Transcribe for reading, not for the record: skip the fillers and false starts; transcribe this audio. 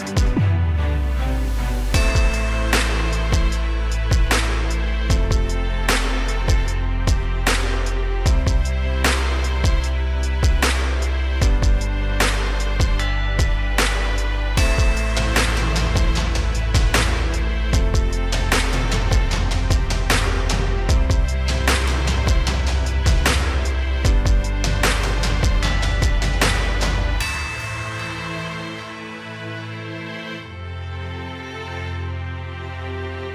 (no speech)